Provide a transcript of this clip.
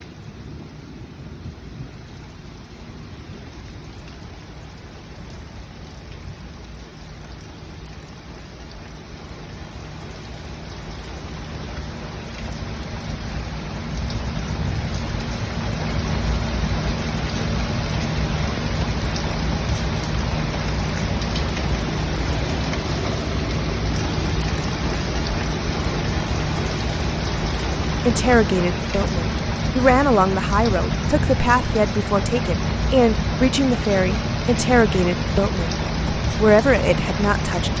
Interrogated boatman. He ran along the high road, took the path he had before taken, and, reaching the ferry, interrogated the boatman. Wherever it had not touched